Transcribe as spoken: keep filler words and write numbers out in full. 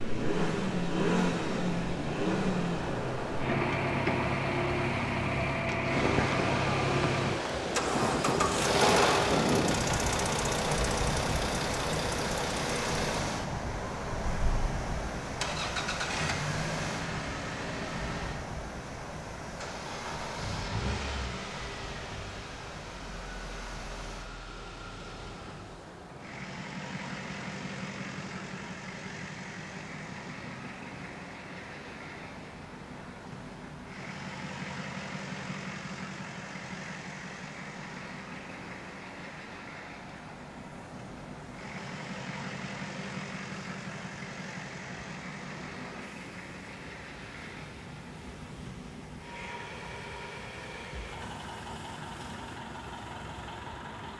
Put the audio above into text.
(no speech)